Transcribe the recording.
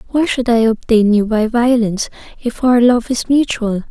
Why should I obtain you by violence if our love is mutual?